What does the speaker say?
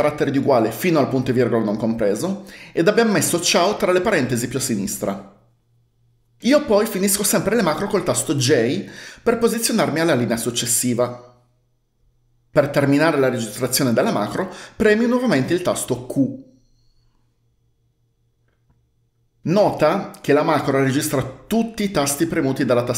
carattere di uguale fino al punto e virgola non compreso, ed abbiamo messo ciao tra le parentesi più a sinistra. Io poi finisco sempre le macro col tasto J per posizionarmi alla linea successiva. Per terminare la registrazione della macro, premi nuovamente il tasto Q. Nota che la macro registra tutti i tasti premuti dalla tastiera